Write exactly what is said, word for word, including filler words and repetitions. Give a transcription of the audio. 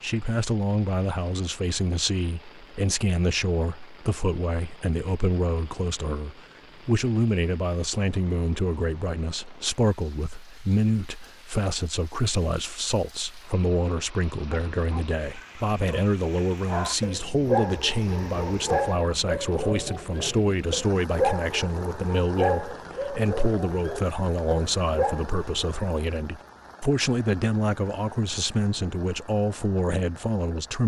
She passed along by the houses facing the sea and scanned the shore, the footway, and the open road close to her, which, illuminated by the slanting moon to a great brightness, sparkled with minute facets of crystallized salts from the water sprinkled there during the day. Bob had entered the lower room, seized hold of the chain by which the flour sacks were hoisted from story to story by connection with the mill wheel, and pulled the rope that hung alongside for the purpose of throwing it into. Fortunately, the dim lack of awkward suspense into which all four had fallen was terminated